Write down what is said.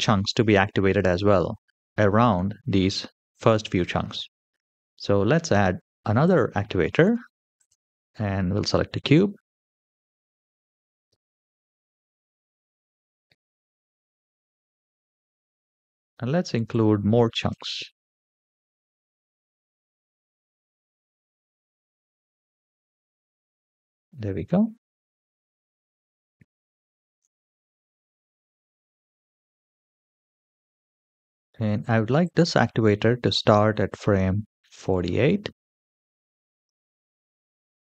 chunks to be activated as well around these first few chunks. So let's add another activator, and we'll select a cube. And let's include more chunks. There we go. And I would like this activator to start at frame 48.